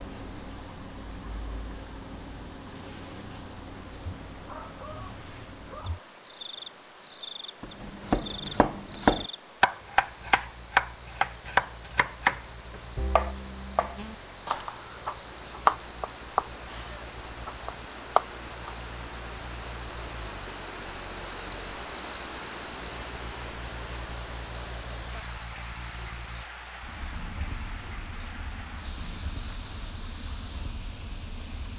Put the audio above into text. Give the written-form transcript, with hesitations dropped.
(no speech)